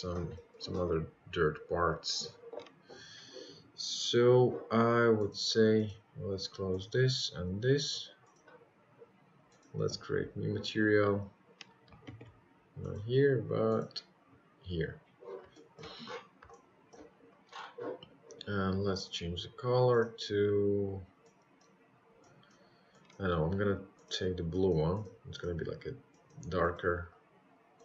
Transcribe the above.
some other dirt parts. So I would say let's close this and this. Let's create new material, not here but here, and let's change the color to, I don't know, I'm gonna take the blue one. It's gonna be like a darker